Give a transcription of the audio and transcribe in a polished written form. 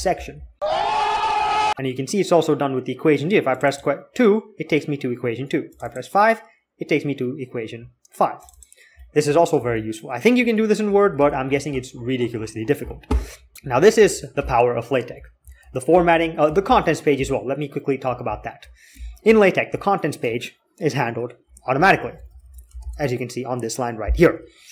section. And you can see it's also done with the equation 2. If I press 2, it takes me to equation 2. If I press 5, it takes me to equation 5. This is also very useful. I think you can do this in Word, but I'm guessing it's ridiculously difficult. Now this is the power of LaTeX. The formatting, the contents page as well. Let me quickly talk about that. In LaTeX, the contents page is handled automatically, as you can see on this line right here.